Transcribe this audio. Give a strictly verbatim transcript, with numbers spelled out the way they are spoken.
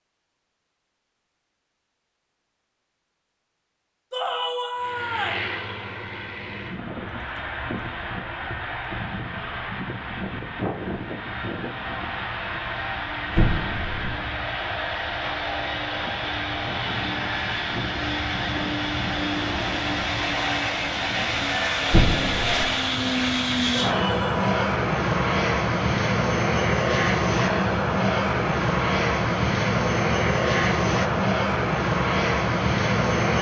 (no speech)